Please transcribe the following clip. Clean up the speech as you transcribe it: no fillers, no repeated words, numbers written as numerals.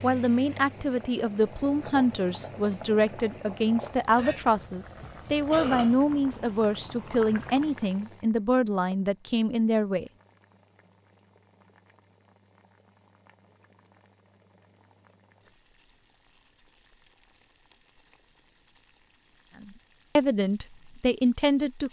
While the main activity of the plume hunters was directed against the albatrosses, they were by no means averse to killing anything in the bird line that came in their way. Evident they intended to